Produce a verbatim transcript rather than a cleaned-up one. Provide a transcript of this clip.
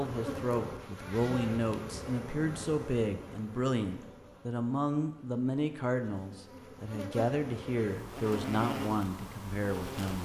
her throat with rolling notes and appeared so big and brilliant that among the many cardinals that had gathered to hear, there was not one to compare with him.